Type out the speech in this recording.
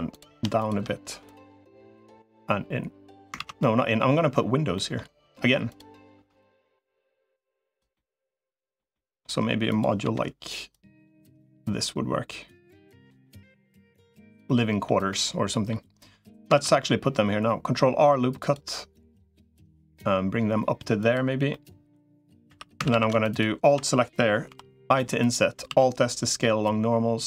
down a bit. And in. No, not in. I'm going to put windows here again. So maybe a module like this would work. Living quarters or something. Let's actually put them here now. Control R, loop cut. Bring them up to there maybe. And then I'm going to do Alt select there, I to inset, Alt S to scale along normals.